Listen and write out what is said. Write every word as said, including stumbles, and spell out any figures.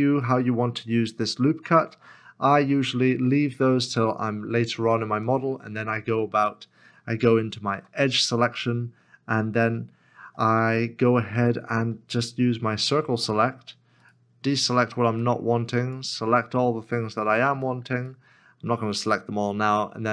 you how you want to use this loop cut. I usually leave those till I'm later on in my model, and then I go about, I go into my edge selection, and then I go ahead and just use my circle select, deselect what I'm not wanting, select all the things that I am wanting. I'm not going to select them all now, and then